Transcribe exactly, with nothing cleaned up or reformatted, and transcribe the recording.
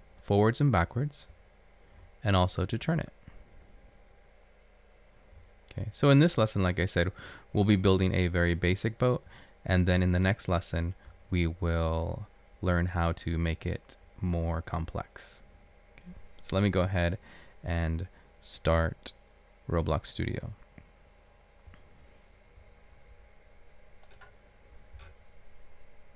forwards and backwards, and also to turn it. Okay, so in this lesson, like I said, we'll be building a very basic boat, and then in the next lesson, we will learn how to make it more complex. Okay, so let me go ahead and start Roblox Studio.